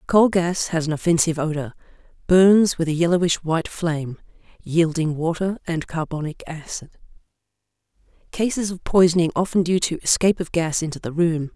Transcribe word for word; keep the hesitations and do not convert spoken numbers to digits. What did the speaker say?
Coal gas has an offensive odour, burns with a yellowish-white flame, yielding water and carbonic acid. Cases of poisoning often due to escape of gas into the room